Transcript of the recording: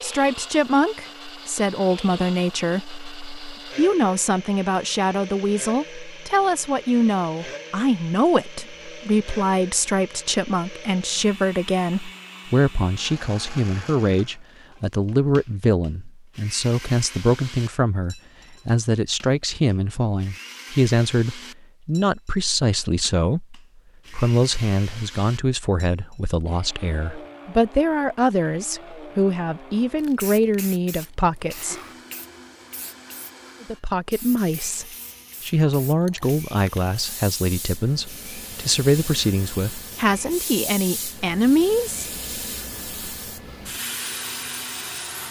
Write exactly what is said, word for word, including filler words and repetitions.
"Striped Chipmunk," said Old Mother Nature, "you know something about Shadow the Weasel. Tell us what you know." "I know it," replied Striped Chipmunk, and shivered again. Whereupon she calls him in her rage a deliberate villain, and so casts the broken thing from her, as that it strikes him in falling. He has answered, "Not precisely so." Quenlow's hand has gone to his forehead with a lost air. But there are others who have even greater need of pockets. The pocket mice. She has a large gold eyeglass, has Lady Tippins, to survey the proceedings with. "Hasn't he any enemies?"